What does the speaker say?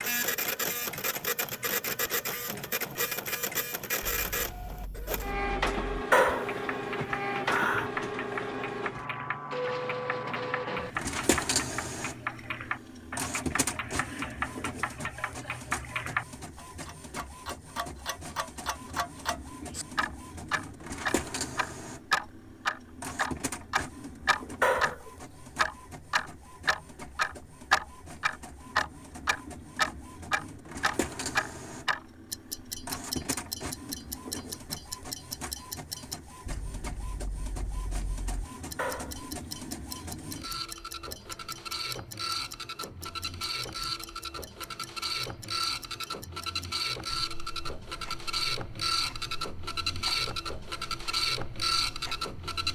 (no speech)